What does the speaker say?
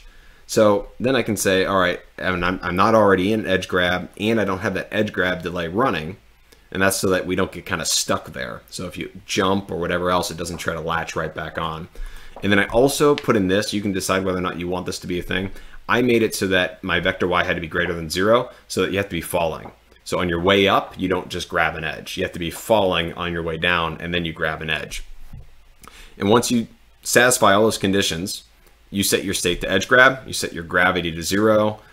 So then I can say, all right, and I'm not already in edge grab, and I don't have that edge grab delay running. And that's so that we don't get kind of stuck there. So if you jump or whatever else, it doesn't try to latch right back on. And then I also put in this, you can decide whether or not you want this to be a thing. I made it so that my vector Y had to be greater than 0, so that you have to be falling. So on your way up, you don't just grab an edge. You have to be falling on your way down, and then you grab an edge. And once you satisfy all those conditions, you set your state to edge grab, you set your gravity to 0,